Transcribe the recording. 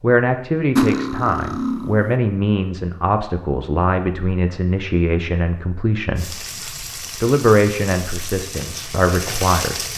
Where an activity takes time, where many means and obstacles lie between its initiation and completion, deliberation and persistence are required.